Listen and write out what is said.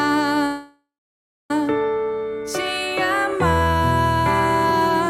(no speech)